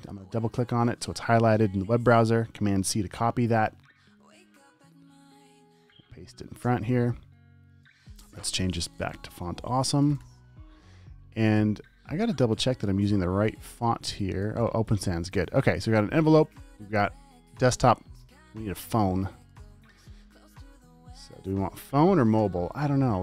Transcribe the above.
I'm going to double click on it so it's highlighted in the web browser. Command C to copy that. Paste it in front here. Let's change this back to Font Awesome. And I got to double check that I'm using the right font here. Oh, Open Sans, good. Okay, so we got an envelope, we've got desktop, we need a phone. So do we want phone or mobile? I don't know.